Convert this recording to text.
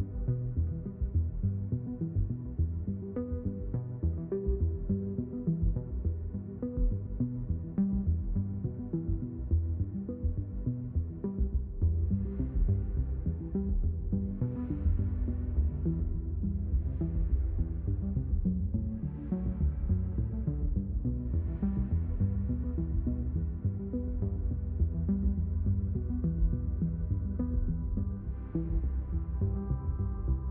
(no speech)